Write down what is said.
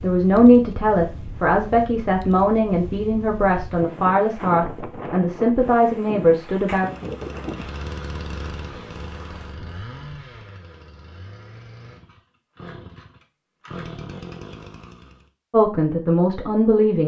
There was no need to tell it, for as Becky sat moaning and beating her breast on the fireless hearth, and the sympathising neighbours stood about, spoken that the most unbelieving